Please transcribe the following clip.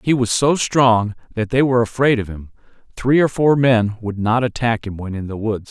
He was so strong that they were afraid of him. 3 or 4 men would not attack him when in the woods.